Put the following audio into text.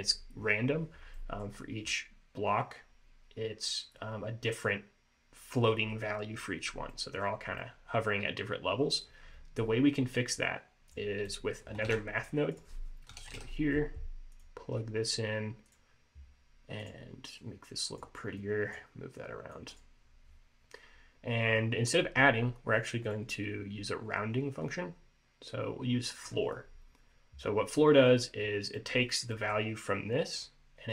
It's random. For each block, it's a different floating value for each one. So they're all kind of hovering at different levels. The way we can fix that is with another math node. Let's go here, plug this in, and make this look prettier, move that around. And instead of adding, we're actually going to use a rounding function. So we'll use floor. So what floor does is it takes the value from this